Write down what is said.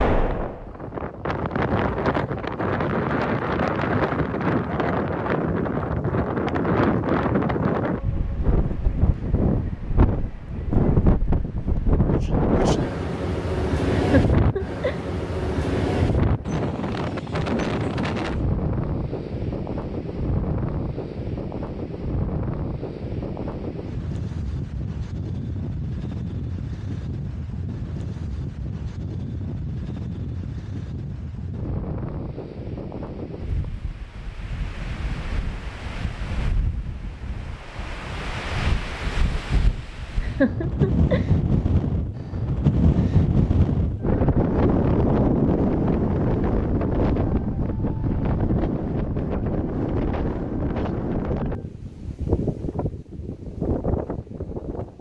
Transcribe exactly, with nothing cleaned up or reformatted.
(no speech)